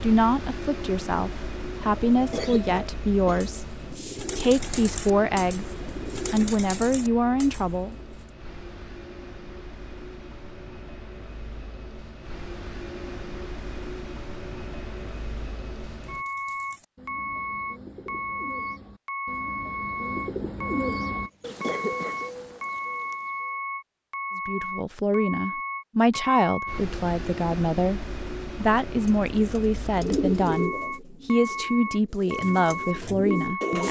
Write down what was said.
Do not afflict yourself, happiness will yet be yours. Take these 4 eggs, and whenever you are in trouble, beautiful Florina. My child, replied the godmother, that is more easily said than done. He is too deeply in love with Florina.